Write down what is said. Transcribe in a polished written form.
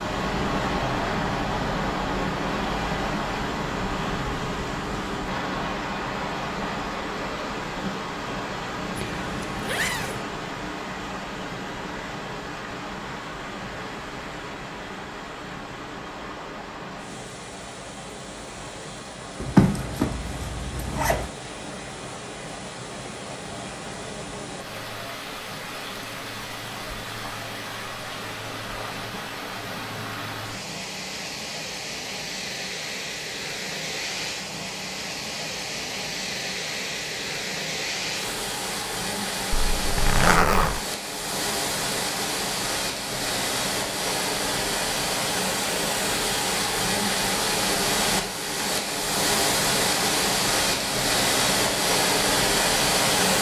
(no speech)